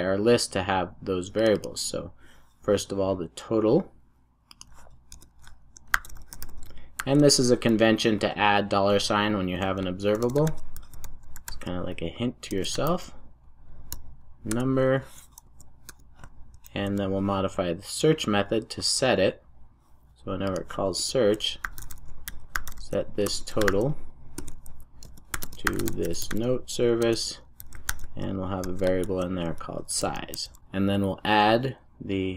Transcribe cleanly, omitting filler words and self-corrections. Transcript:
our list to have those variables. So first of all, the total. And this is a convention to add $sign when you have an observable. It's kind of like a hint to yourself. Number. And then we'll modify the search method to set it. So whenever it calls search, set this total to this note service, and we'll have a variable in there called size. And then we'll add the